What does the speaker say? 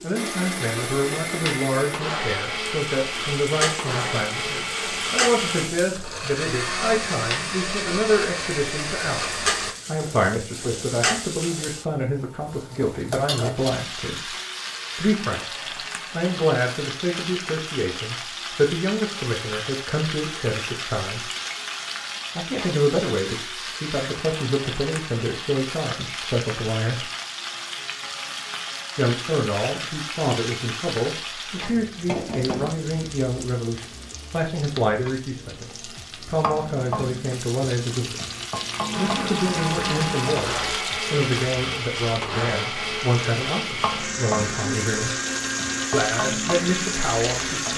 And this plant family is a remarkably large affair built up from the right hand plantations. I want to suggest that it is high time we sent another expedition to Alice. I am sorry, Mr. Swift, but I have to believe your son and his accomplice guilty, but I am not the last to. To be frank, I am glad for the sake of the association that the youngest commissioner has come to its head at this time. I can't think of a better way to keep out the clutches of the police and their silly charms, chuckled the liar. Young Erdal, whose father is in trouble, appears to be a rising young revolutionary, flashing his light every few seconds. Tom walked on until he came to one edge of the room. This is the building where Anson was. One of the gang that robbed Dad once had an office. Well, on Tommy here. Glad that Mr. Powell